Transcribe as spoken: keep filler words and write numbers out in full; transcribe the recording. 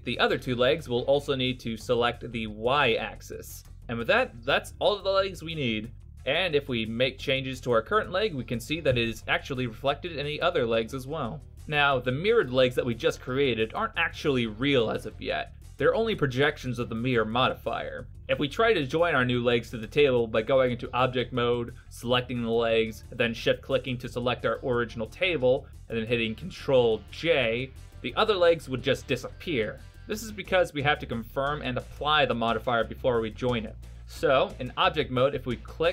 The other two legs will also need to select the Y-axis. And with that, that's all of the legs we need. And if we make changes to our current leg, we can see that it is actually reflected in the other legs as well. Now, the mirrored legs that we just created aren't actually real as of yet. They're only projections of the mirror modifier. If we try to join our new legs to the table by going into object mode, selecting the legs, and then shift clicking to select our original table, and then hitting control J, the other legs would just disappear. This is because we have to confirm and apply the modifier before we join it. So, in object mode, if we click